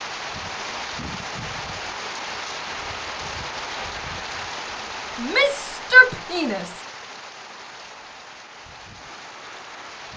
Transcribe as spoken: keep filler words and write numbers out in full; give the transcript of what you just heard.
Mister Penis!